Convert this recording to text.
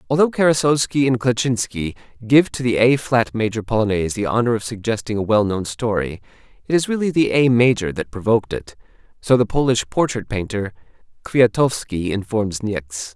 Although Karasowski and Klaczynski give to the A-flat major Polonaise the honor of suggesting a well-known story, it is really the A major that provoked it. So the Polish portrait painter Kwiatowski informs Niecks.